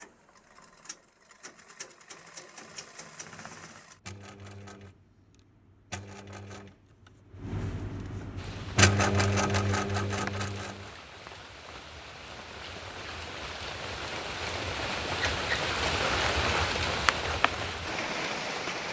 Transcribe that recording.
(no speech)